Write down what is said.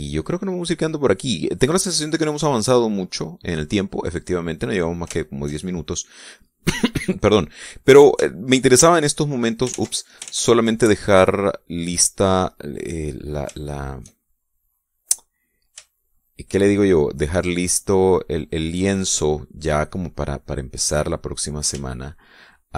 Y yo creo que nos vamos a ir quedando por aquí. Tengo la sensación de que no hemos avanzado mucho en el tiempo. Efectivamente, no llevamos más que como 10 minutos. Perdón. Pero me interesaba en estos momentos, solamente dejar lista ¿qué le digo yo? Dejar listo el lienzo ya como para empezar la próxima semana.